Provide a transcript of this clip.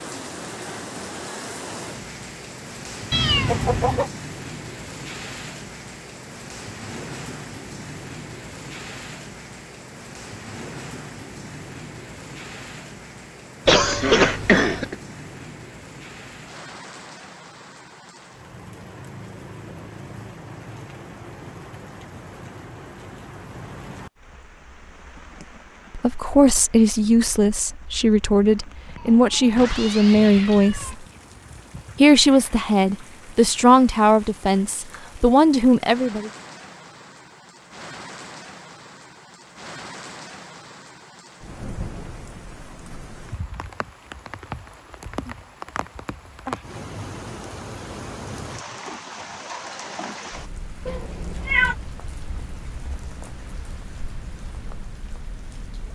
"Of course it is useless," she retorted, in what she hoped was a merry voice. Here she was the head, the strong tower of defense, the one to whom everybody...